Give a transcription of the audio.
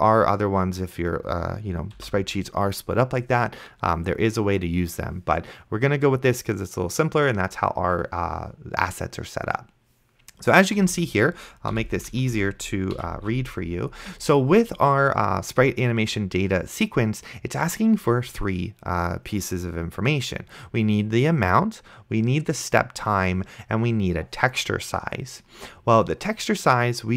are other ones if your sprite sheets are split up like that. There is a way to use them, but we're going to go with this because it's a little simpler, and that's how our assets are set up. So as you can see here, I'll make this easier to read for you. So with our sprite animation data sequence, it's asking for 3 pieces of information. We need the amount, we need the step time, and we need a texture size. Well, the texture size, we